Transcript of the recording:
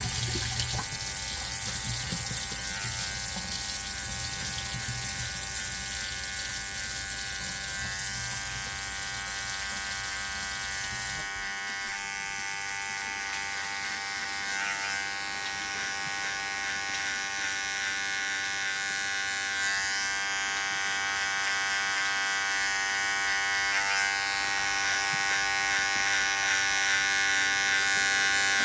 (no speech)